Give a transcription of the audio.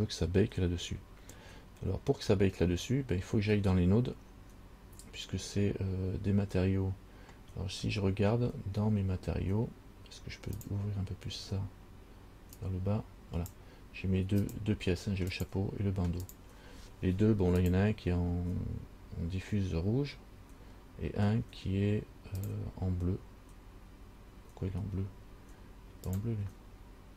que ça bake là-dessus. Alors pour que ça bake là-dessus, il faut que j'aille dans les nodes, puisque c'est des matériaux. Alors si je regarde dans mes matériaux, est-ce que je peux ouvrir un peu plus ça vers le bas? Voilà, j'ai mes deux pièces, hein, j'ai le chapeau et le bandeau. Les deux, bon là il y en a un qui est en diffuse rouge et un qui est en bleu. Pourquoi il est en bleu? Pas en bleu lui.